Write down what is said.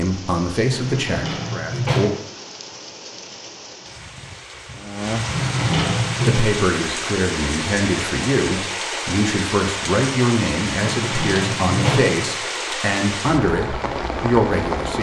on the face of the check. The paper is clearly intended for you. You should first write your name as it appears on the face, and under it, your regular signature.